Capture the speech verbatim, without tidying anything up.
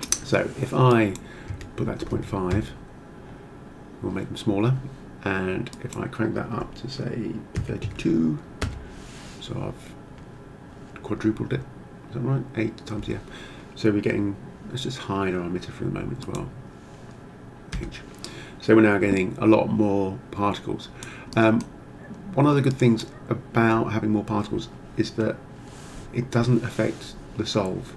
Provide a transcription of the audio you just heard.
So if I put that to zero point five, we'll make them smaller, and if I crank that up to say thirty-two, so I've quadrupled it, is that right? Eight times, yeah. So we're getting, let's just hide our emitter for the moment as well. H. So we're now getting a lot more particles. Um, one of the good things about having more particles is that it doesn't affect the solve.